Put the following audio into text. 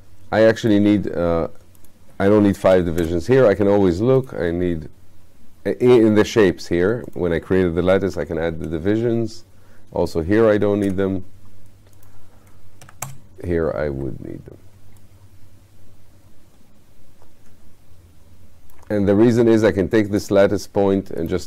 I actually need, I don't need 5 divisions here. I can always look. I need, in the shapes here, when I created the lattice, I can add the divisions. Also here I don't need them. Here I would need them. And the reason is I can take this lattice point and just